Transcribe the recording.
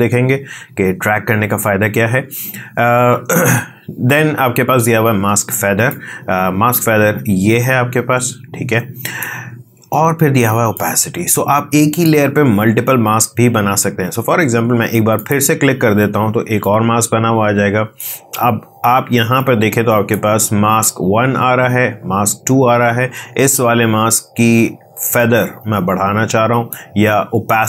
देखेंगे कि ट्रैक करने का फ़ायदा क्या है। देन आपके पास दिया हुआ है मास्क फेदर ये है आपके पास, ठीक है। और फिर दिया हुआ है ओपेसिटी। सो आप एक ही लेयर पे मल्टीपल मास्क भी बना सकते हैं। सो फॉर एग्जांपल मैं एक बार फिर से क्लिक कर देता हूं तो एक और मास्क बना हुआ आ जाएगा। अब आप यहाँ पर देखें तो आपके पास मास्क 1 आ रहा है, मास्क 2 आ रहा है। इस वाले मास्क की फेदर मैं बढ़ाना चाह रहा हूँ या ओपेसिटी